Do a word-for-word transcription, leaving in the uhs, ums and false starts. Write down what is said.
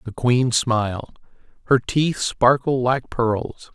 The queen smiled. Her teeth sparkled like pearls.